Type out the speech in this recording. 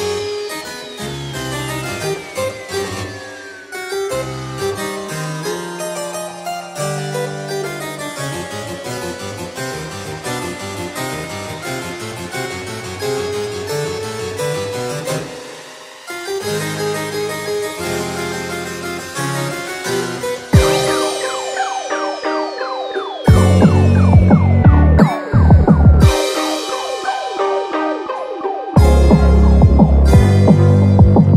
(no speech)